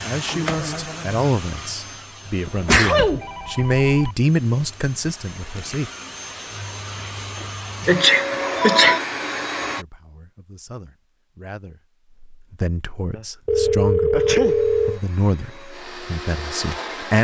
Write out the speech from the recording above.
As she must, at all events, be a frontier, she may deem it most consistent with her safety. Power of the southern, rather than towards the stronger power of the northern Confederacy.